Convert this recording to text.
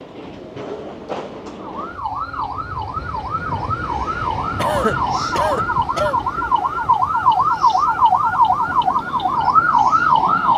(no speech)